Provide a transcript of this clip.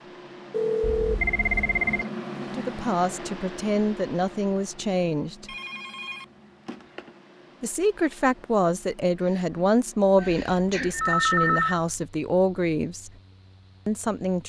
To the past to pretend that nothing was changed. The secret fact was that Edwin had once more been under discussion in the house of the Orgreaves, and something